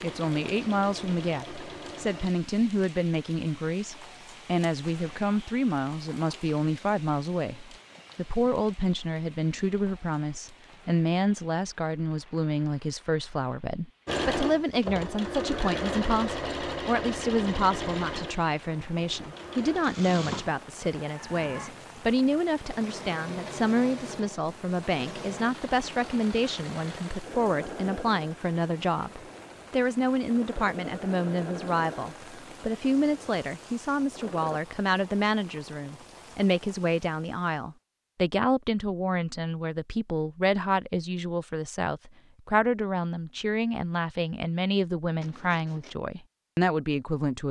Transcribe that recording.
"It's only 8 miles from the Gap," said Pennington, who had been making inquiries. "And as we have come 3 miles, it must be only 5 miles away." The poor old pensioner had been true to her promise, and Man's last garden was blooming like his first flower bed. But to live in ignorance on such a point was impossible, or at least it was impossible not to try for information. He did not know much about the city and its ways, but he knew enough to understand that summary dismissal from a bank is not the best recommendation one can put forward in applying for another job. There was no one in the department at the moment of his arrival, but a few minutes later he saw Mr. Waller come out of the manager's room and make his way down the aisle. They galloped into Warrenton, where the people, red-hot as usual for the South, crowded around them, cheering and laughing, and many of the women crying with joy. And that would be equivalent to